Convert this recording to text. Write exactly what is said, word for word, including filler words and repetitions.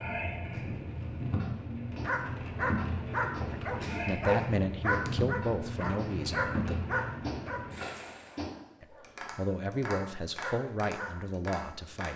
And at that minute, he would kill both for no reason. The... Although every wolf has full right under the law to fight.